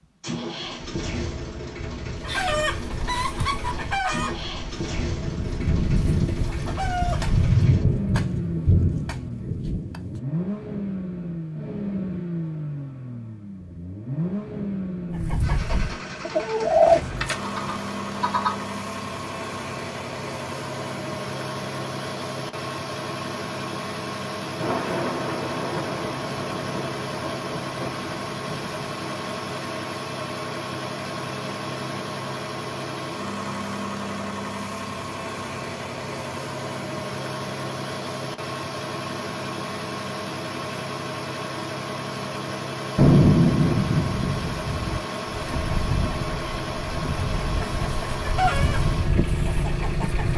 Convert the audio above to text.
(no speech)